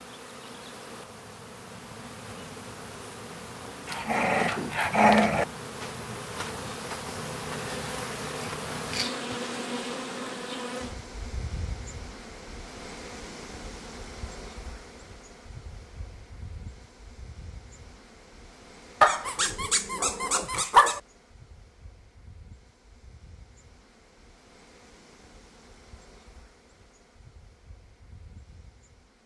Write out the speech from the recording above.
(no speech)